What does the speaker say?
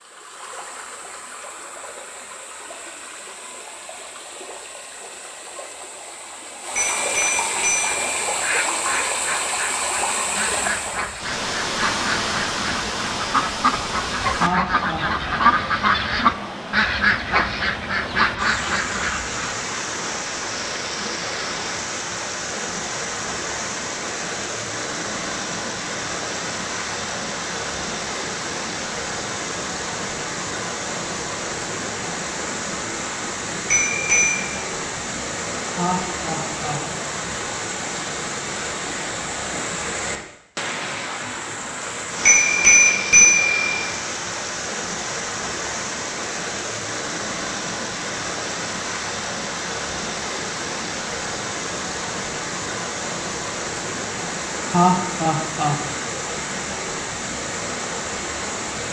(no speech)